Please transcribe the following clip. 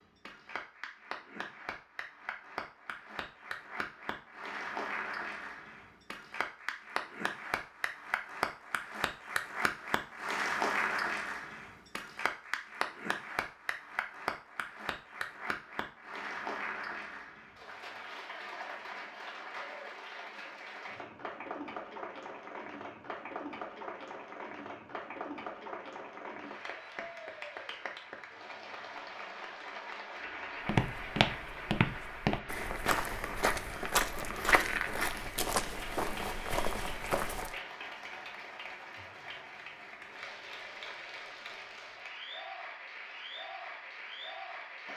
(no speech)